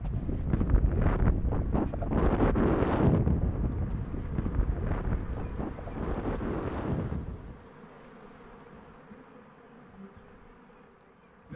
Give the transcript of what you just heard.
(no speech)